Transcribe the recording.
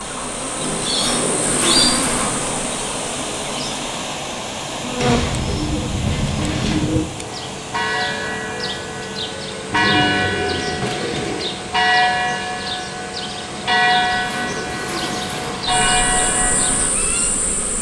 (no speech)